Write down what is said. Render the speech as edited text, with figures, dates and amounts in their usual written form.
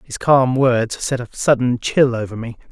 His calm words set a sudden chill over me.